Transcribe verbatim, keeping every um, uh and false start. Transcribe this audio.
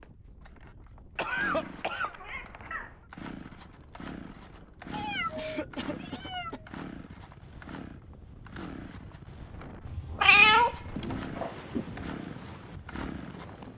(no speech)